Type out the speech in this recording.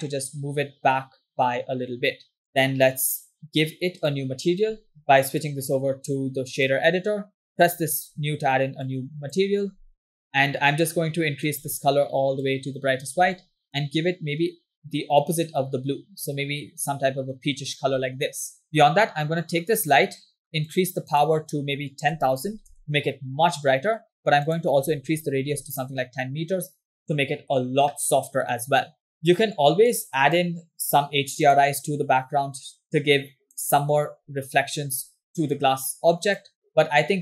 to just move it back by a little bit. Then let's give it a new material by switching this over to the shader editor. Press this new to add in a new material. And I'm just going to increase this color all the way to the brightest white and give it maybe the opposite of the blue. So maybe some type of a peachish color like this. Beyond that, I'm going to take this light, increase the power to maybe 10,000 to make it much brighter. But I'm going to also increase the radius to something like 10 meters to make it a lot softer as well. You can always add in some HDRIs to the background to give some more reflections to the glass object. But I think